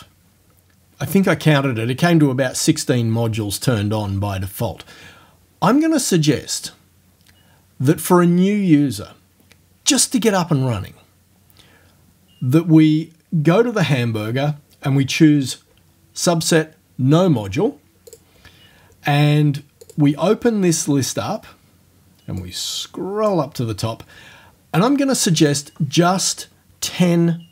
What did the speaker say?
I think I counted it. It came to about 16 modules turned on by default. I'm going to suggest that for a new user, just to get up and running, that we go to the hamburger and we choose subset no module, and we open this list up and we scroll up to the top, and I'm going to suggest just 10